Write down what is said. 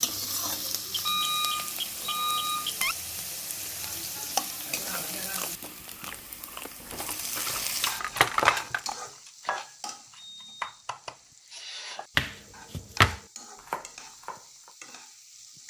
(no speech)